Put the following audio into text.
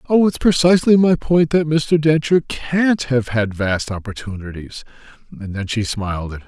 Oh, it's precisely my point that Mr. Densher can't have had vast opportunities. And then she smiled.